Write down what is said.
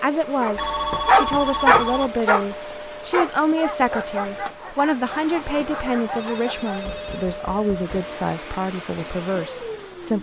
As it was, she told herself a little bitterly, she was only a secretary, one of the 100 paid dependents of a rich woman. There's always a good-sized party full of perverse,